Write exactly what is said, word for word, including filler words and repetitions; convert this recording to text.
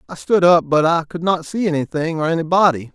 I stood up, but I could not see anything or anybody.